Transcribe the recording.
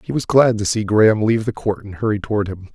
He was glad to see Graham leave the court and hurried toward him.